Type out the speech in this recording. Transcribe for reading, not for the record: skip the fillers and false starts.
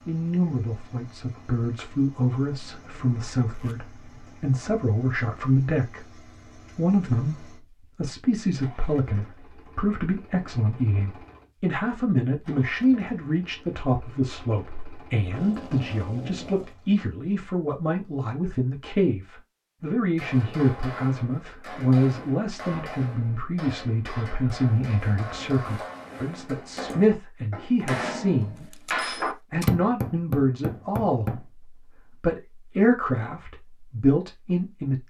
Innumerable flights of birds flew over us from the southward, and several were shot from the deck. One of them, a species of pelican, proved to be excellent eating. In half a minute the machine had reached the top of the slope, and the geologist looked eagerly for what might lie within the cave. The variation here per azimuth was less than it had been previously to our passing the Antarctic Circle. Birds that Smith and he had seen had not been birds at all, but aircraft built in imitation